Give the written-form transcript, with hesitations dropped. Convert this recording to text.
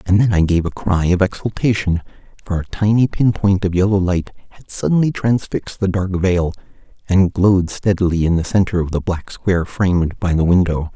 and then I gave a cry of exultation, for a tiny pinpoint of yellow light had suddenly transfixed the dark veil, and glowed steadily in the center of the black square framed by the window.